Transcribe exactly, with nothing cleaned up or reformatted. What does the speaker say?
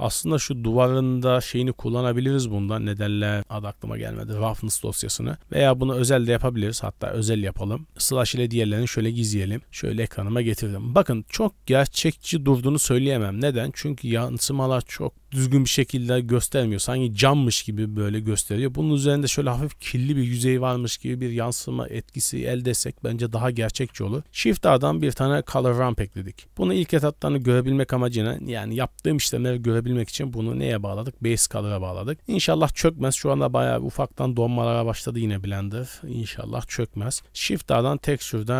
Aslında şu duvarında şeyini kullanabiliriz bundan. Ne derler? Adı aklıma gelmedi. Roughness dosyasını. Veya bunu özel de yapabiliriz. Hatta özel yapalım. Slash ile diğerlerini şöyle gizleyelim. Şöyle ekranıma getirdim. Bakın çok gerçekçi durduğunu söyleyemem. Neden? Çünkü yansımalar çok düzgün bir şekilde göstermiyor. Sanki cammış gibi böyle gösteriyor. Bunun üzerinde şöyle hafif kirli bir yüzey varmış gibi bir yansıma etkisi elde etsek bence daha gerçekçi olur. Shift A'dan bir tane Color Ramp ekledik. Bunu ilk etaplarını görebilmek amacıyla, yani yaptığım işlemleri görebilmek için bunu neye bağladık? Base Color'a bağladık. İnşallah çökmez. Şu anda bayağı ufaktan donmalara başladı yine Blender. İnşallah çökmez. Shift A'dan Texture'dan